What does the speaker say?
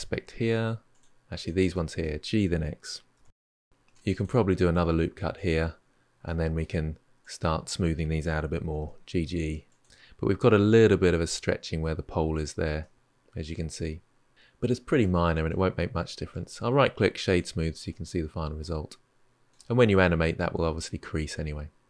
Expect here. Actually, these ones here, G then X. You can probably do another loop cut here, and then we can start smoothing these out a bit more, GG. But we've got a little bit of a stretching where the pole is there, as you can see. But it's pretty minor and it won't make much difference. I'll right click Shade Smooth so you can see the final result. And when you animate, that will obviously crease anyway.